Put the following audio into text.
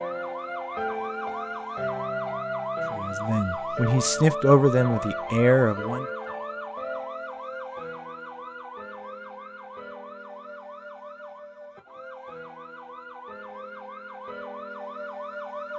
Then, when he sniffed over them with the air of one...